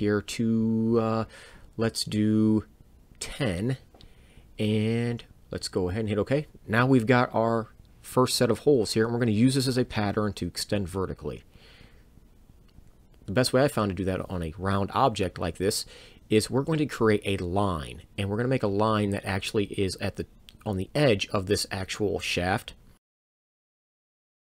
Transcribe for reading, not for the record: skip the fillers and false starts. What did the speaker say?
here to, let's do 10, and let's go ahead and hit OK. Now we've got our first set of holes here, and we're going to use this as a pattern to extend vertically. The best way I found to do that on a round object like this is we're going to create a line, and we're going to make a line that actually is on the edge of this actual shaft.